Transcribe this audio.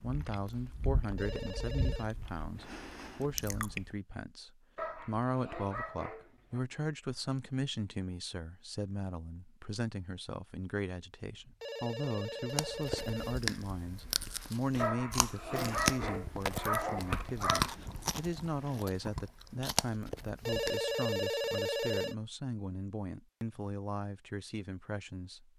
1,475 pounds, 4 shillings and 3 pence. Tomorrow at 12 o'clock. You are charged with some commission to me, sir, said Madeline, presenting herself in great agitation. Although, to restless and ardent minds, the morning may be the fitting season for exertion and activity, it is not always at that time that hope is strongest or the spirit most sanguine and buoyant, painfully alive to receive impressions,